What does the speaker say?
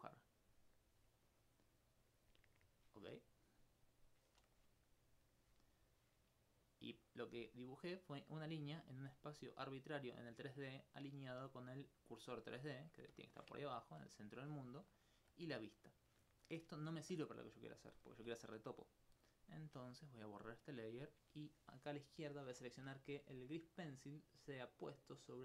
cara. Ok. Y lo que dibujé fue una línea en un espacio arbitrario en el 3D alineado con el cursor 3D, que tiene que estar por ahí abajo, en el centro del mundo, y la vista. Esto no me sirve para lo que yo quiero hacer, porque yo quiero hacer de topo. Entonces voy a borrar este layer y acá a la izquierda voy a seleccionar que el gris pencil sea puesto sobre